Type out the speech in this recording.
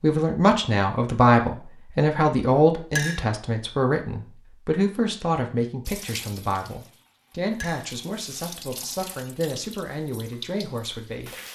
We've learned much now of the Bible and of how the Old and New Testaments were written. But who first thought of making pictures from the Bible? Dan Patch was more susceptible to suffering than a superannuated dray horse would be.